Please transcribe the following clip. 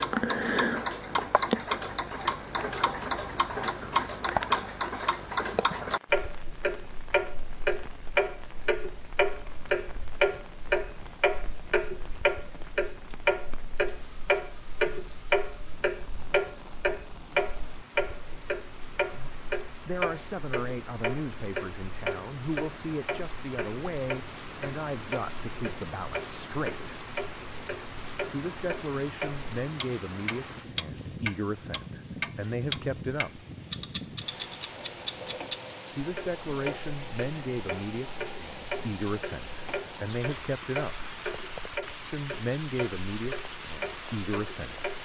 There are 7 or 8 other newspapers in town who will see it just the other way, and I've got to keep the balance straight. To this declaration, men gave immediate and eager assent, and they have kept it up. To this declaration, men gave immediate and eager assent, and they have kept it up. Men gave immediate and eager assent,